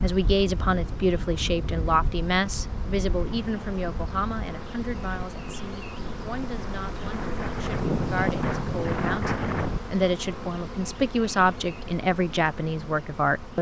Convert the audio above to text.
as we gaze upon its beautifully shaped and lofty mass, visible even from Yokohama and 100 miles at sea, one does not wonder that it should be regarded as a holy mountain, and that it should form a conspicuous object in every Japanese work of art.